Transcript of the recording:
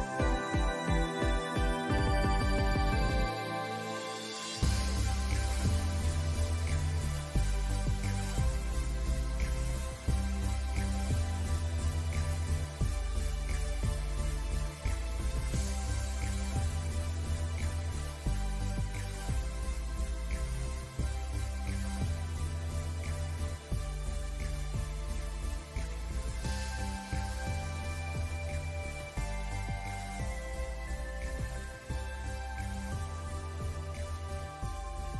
(no speech)